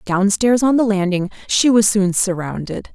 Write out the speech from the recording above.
Downstairs on the landing, she was soon surrounded.